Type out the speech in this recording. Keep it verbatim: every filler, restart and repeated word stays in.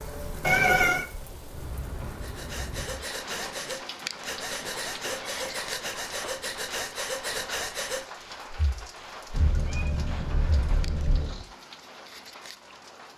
(no speech)